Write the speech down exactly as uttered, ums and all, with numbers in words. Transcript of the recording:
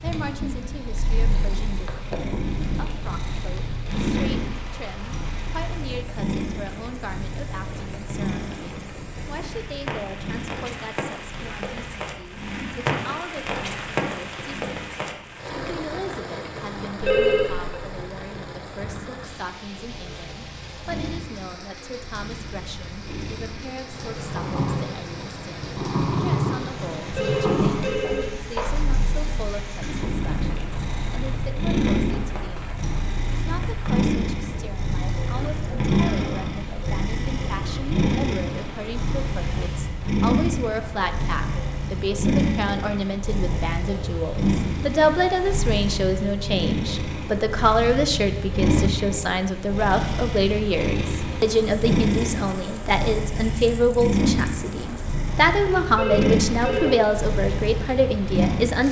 They're marches into history of Persian Europe. A frock coat, straight, trim, pioneered cousin for a own garment of afternoon ceremony. Why should they dare transport that sex beyond decency, which in all other times was decent? Queen Elizabeth had been given the palm for the wearing of the first silk stockings in England, but it is known that Sir Thomas Gresham gave a pair of silk stockings to Edwin the Saint. Dress, on the whole, is much plainer. Sleeves are not so full of tucks and slashes, and they fit more closely to the arm. Not the course which is steered in life almost entirely directed by vanity and fashion, Edward, according to the portraits, always wore a flat cap, the base of the crown ornamented with bands of jewels. The doublet of this reign shows no change, but the collar of the shirt begins to show signs of the ruff of later years. Religion of the Hindus only, that is, unfavorable to chastity. That of Mohammed, which now prevails over a great part of India, is